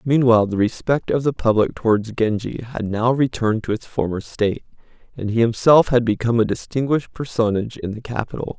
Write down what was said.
Meanwhile, the respect of the public towards Genji had now returned to its former state, and he himself had become a distinguished personage in the capital.